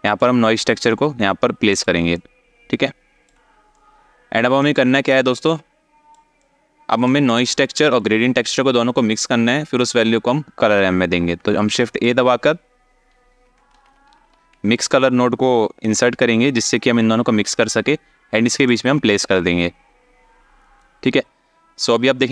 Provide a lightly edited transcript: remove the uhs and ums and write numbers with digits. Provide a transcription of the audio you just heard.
यहाँ पर हम नॉइज़ टेक्सचर को यहाँ पर प्लेस करेंगे, ठीक है। एंड अब हमें करना क्या है दोस्तों, अब हमें नॉइज़ टेक्सचर और ग्रेडियंट टेक्सचर को दोनों को मिक्स करना है, फिर उस वैल्यू को हम कलर एम में देंगे। तो हम शिफ्ट ए दबाकर मिक्स कलर नोड को इंसर्ट करेंगे जिससे कि हम इन दोनों को मिक्स कर सके, एंड इसके बीच में हम प्लेस कर देंगे, ठीक है। सो अभी आप देखेंगे